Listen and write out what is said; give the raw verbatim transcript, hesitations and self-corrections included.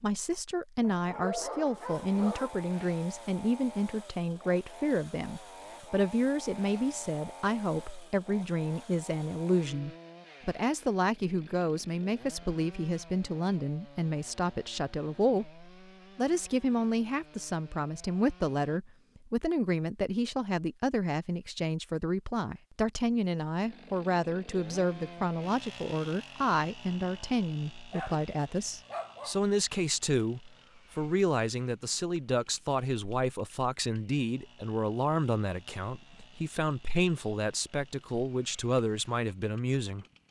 My sister and I are skillful in interpreting dreams and even entertain great fear of them. But of yours it may be said, I hope, every dream is an illusion. But as the lackey who goes may make us believe he has been to London and may stop at Châtellerault, let us give him only half the sum promised him with the letter, with an agreement that he shall have the other half in exchange for the reply. D'Artagnan and I, or rather, to observe the chronological order, I and D'Artagnan, replied Athos. So in this case, too, for realizing that the silly ducks thought his wife a fox indeed, and were alarmed on that account, he found painful that spectacle which to others might have been amusing.